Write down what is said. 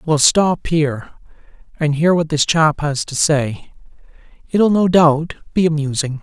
We'll stop here and hear what this chap has to say. It'll no doubt be amusing.